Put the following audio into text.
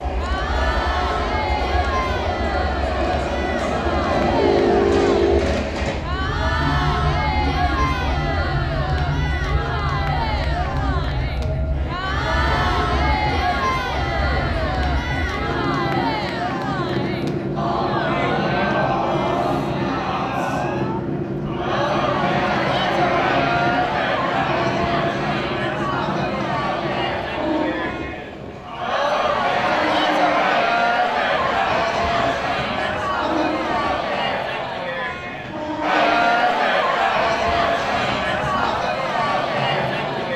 (no speech)